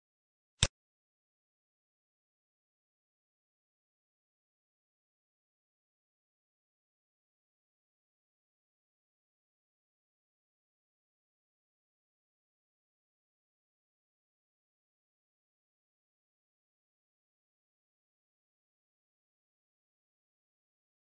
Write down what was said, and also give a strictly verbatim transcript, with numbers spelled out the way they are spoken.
(no speech)